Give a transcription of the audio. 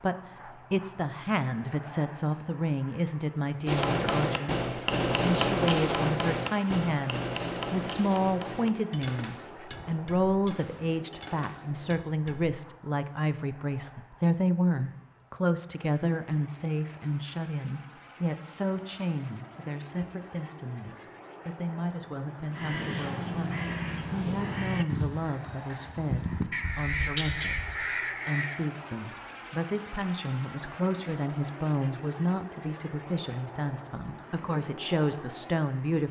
But it's the hand that sets off the ring, isn't it, my dear Mr. Archer?" And she waved one of her tiny hands with small pointed nails and rolls of aged fat encircling the wrist like ivory bracelet. There they were, close together and safe and shut in, yet so chained to their separate destinies that they might as well have been half the world's heart. He had known the love that is fed on caresses and feeds them, but this passion that was closer than his bones was not to be superficially satisfied. Of course, it shows the stone beautifully.